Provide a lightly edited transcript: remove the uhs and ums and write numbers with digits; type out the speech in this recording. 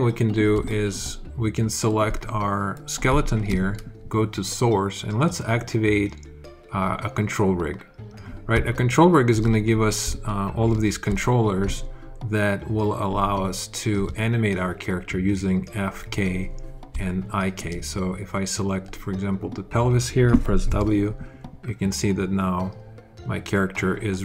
we can do is we can select our skeleton here, go to source, and let's activate a control rig. Right, a control rig is going to give us all of these controllers that will allow us to animate our character using F, K, and IK. So if I select, for example, the pelvis here, press W, you can see that now my character is